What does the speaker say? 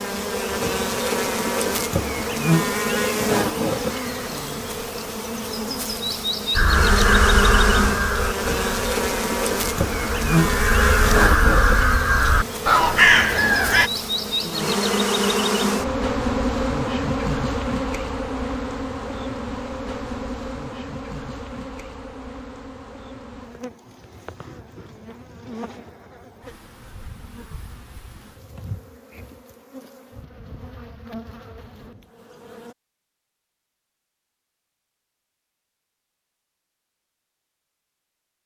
(no speech)